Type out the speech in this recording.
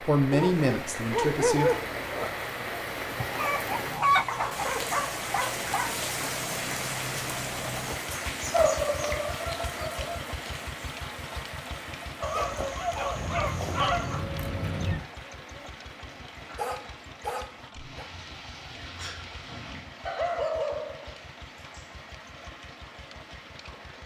For many minutes, the intricacy of